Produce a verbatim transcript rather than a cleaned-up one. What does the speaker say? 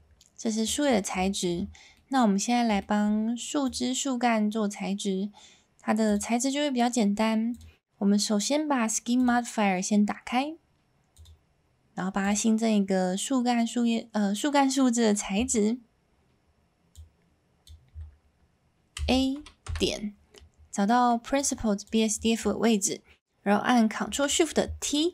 这是树叶的材质。那我们现在来帮树枝、树干做材质，它的材质就会比较简单。我们首先把 Skin Modifier 先打开，然后把它新增一个树干、树叶、呃树干、树枝的材质 A 点，找到 Principled B S D F 的位置，然后按 Ctrl Shift T